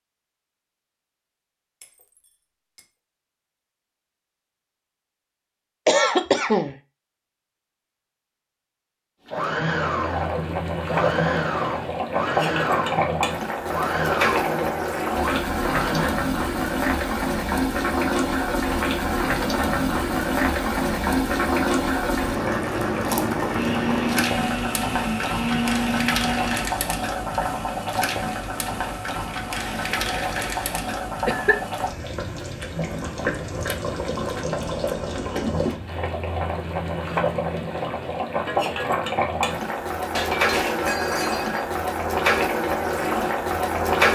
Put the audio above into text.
(no speech)